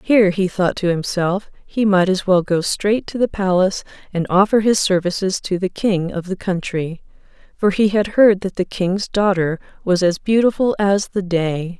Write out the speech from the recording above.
Here, he thought to himself, he might as well go straight to the palace and offer his services to the king of the country, for he had heard that the king's daughter was as beautiful as the day.